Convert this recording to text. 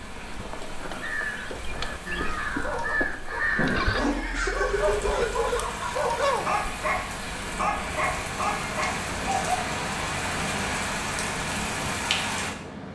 (no speech)